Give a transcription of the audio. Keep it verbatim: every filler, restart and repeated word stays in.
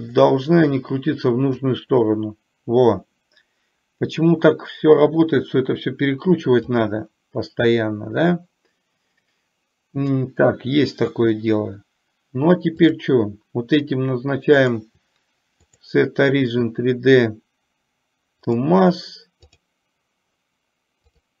Должны они крутиться в нужную сторону. Во. Почему так все работает, что это все перекручивать надо постоянно, да? Так, есть такое дело. Ну а теперь что? Вот этим назначаем Set Origin три дэ to Mass.